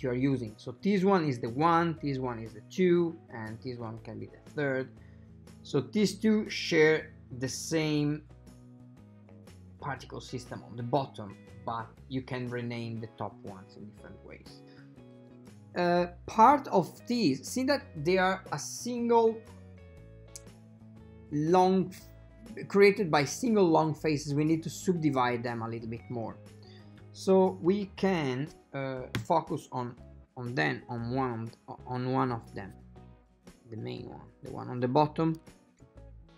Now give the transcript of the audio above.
you are using. So this one is the 1, this one is the 2, and this one can be the 3rd. So these two share the same particle system on the bottom, but you can rename the top ones in different ways. Part of these, see that they are a single long, created by single long faces. We need to subdivide them a little bit more. So we can focus on one of them, the main one, the one on the bottom.